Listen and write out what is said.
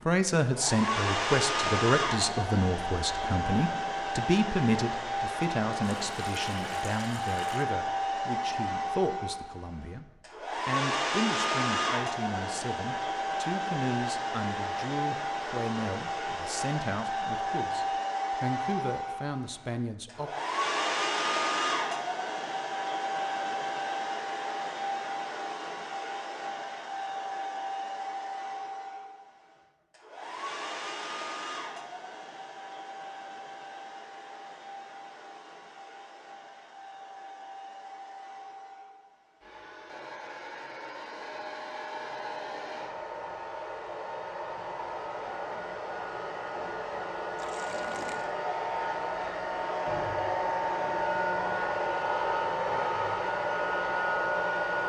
Fraser had sent a request to the directors of the North West Company to be permitted to fit out an expedition down that river, which he thought was the Columbia, and in the spring of 1807, 2 canoes under Jules Quesnel were sent out with goods. Vancouver found the Spaniards